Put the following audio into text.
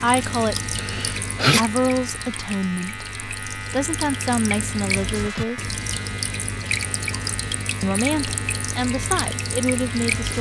I call it Averil's Atonement. Doesn't that sound nice and alliterative? Romantic. And besides, it would have made the story